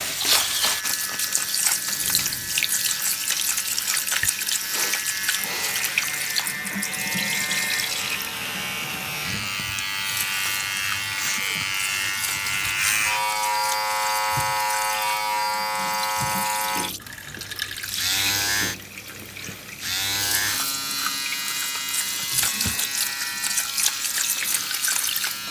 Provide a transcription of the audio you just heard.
(no speech)